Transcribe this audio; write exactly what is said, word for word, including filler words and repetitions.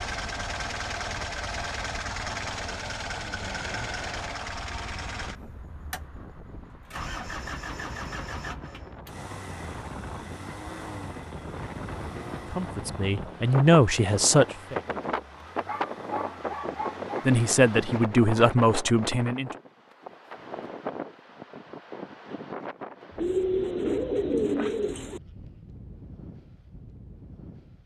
Comforts me, and you know she has such faith. Then he said that he would do his utmost to obtain an interview.